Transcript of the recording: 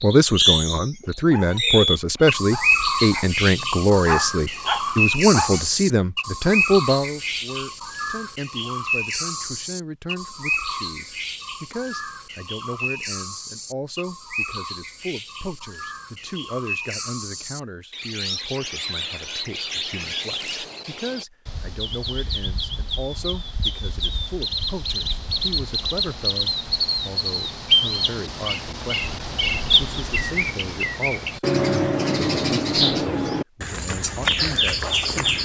While this was going on, the three men, Porthos especially, ate and drank gloriously. It was wonderful to see them. The 10 full bottles were 10 empty ones by the time Truchen returned with the cheese. Because I don't know where it ends, and also because it is full of poachers. The 2 others got under the counters, fearing Porthos might have a taste for human flesh. Because I don't know where it ends, and also because it is full of poachers. He was a clever fellow, although of a very odd complexion, which was the same color that Olive's. Porthos was a man talking better.